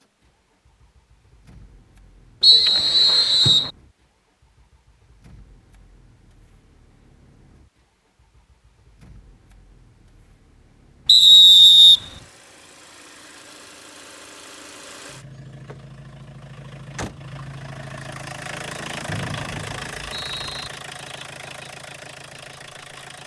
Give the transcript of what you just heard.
(no speech)